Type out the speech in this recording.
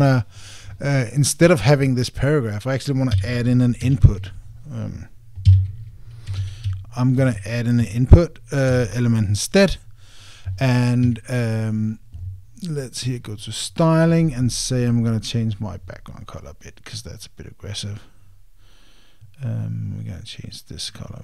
Instead of having this paragraph, I actually want to add in an input. I'm going to add in an input element instead, and let's here go to styling and say I'm going to change my background color a bit because that's a bit aggressive. We're going to change this color